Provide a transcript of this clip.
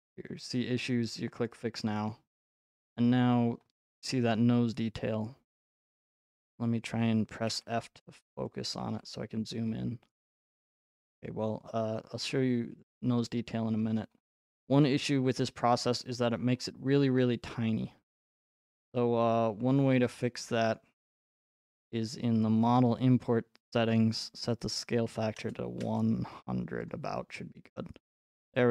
You see issues, you click fix now. And now see that nose detail. Let me try and press F to focus on it so I can zoom in. Okay, well, I'll show you nose detail in a minute. One issue with this process is that it makes it really, really tiny. So one way to fix that is in the model import settings, set the scale factor to 100 about, should be good.